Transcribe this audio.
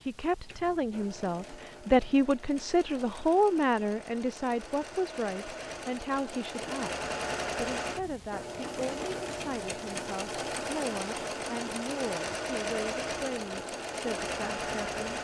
He kept telling himself that he would consider the whole matter and decide what was right and how he should act, but instead of that he only excited himself more and more to a way of explaining, said the fat captain.